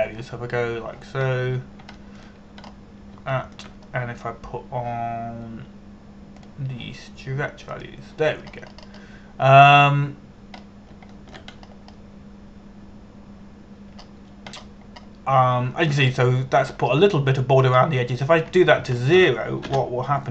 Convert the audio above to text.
So if I go like so, and if I put on the stretch values, there we go. As you can see, so that's put a little bit of border around the edges. If I do that to 0, what will happen